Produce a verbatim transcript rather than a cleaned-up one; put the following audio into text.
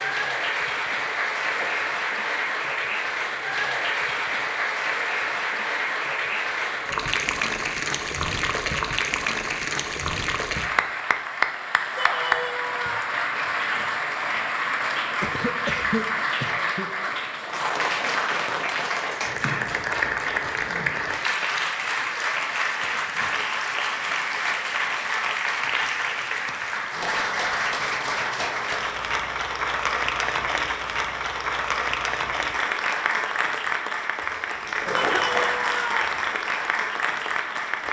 (no speech)